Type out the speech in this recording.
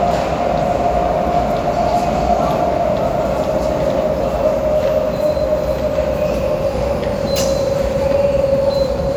(no speech)